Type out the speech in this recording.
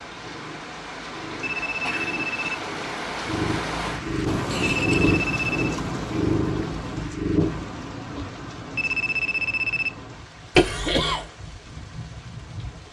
(no speech)